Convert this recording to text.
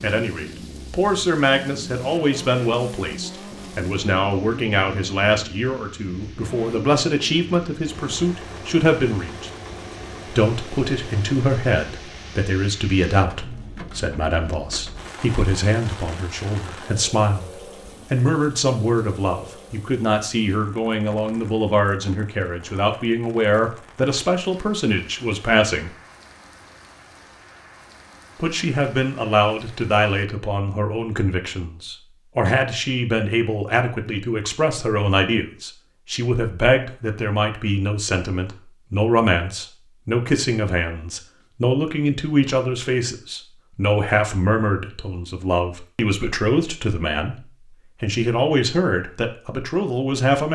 At any rate, poor Sir Magnus had always been well placed, and was now working out his last year or two before the blessed achievement of his pursuit should have been reached. "Don't put it into her head that there is to be a doubt," said Madame Voss. He put his hand upon her shoulder and smiled, and murmured some word of love. You could not see her going along the boulevards in her carriage without being aware that a special personage was passing. Would she have been allowed to dilate upon her own convictions, or had she been able adequately to express her own ideas, she would have begged that there might be no sentiment, no romance, no kissing of hands, no looking into each other's faces, no half-murmured tones of love. He was betrothed to the man, and she had always heard that a betrothal was half a